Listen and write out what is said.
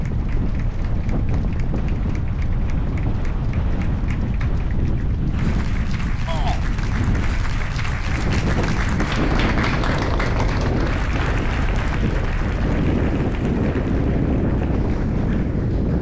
(no speech)